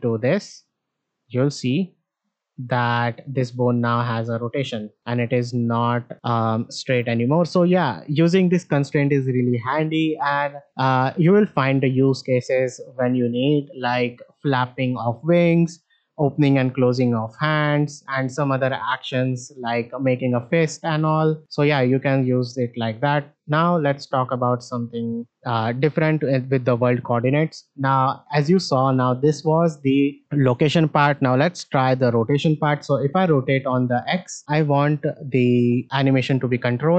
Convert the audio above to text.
do this, you'll see that this bone now has a rotation and it is not straight anymore. So yeah, using this constraint is really handy, and you will find the use cases when you need, like flapping of wings, opening and closing of hands, and some other actions like making a fist and all. So yeah, you can use it like that. Now let's talk about something different with the world coordinates. Now, as you saw, now this was the location part. Now let's try the rotation part. So if I rotate on the X, I want the animation to be controlled.